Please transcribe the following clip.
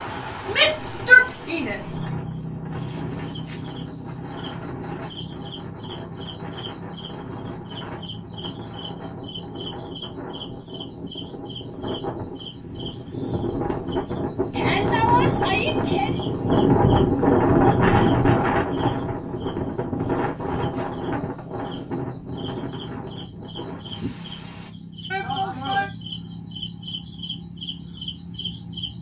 Mr. Penis! And that one? Are you kidding?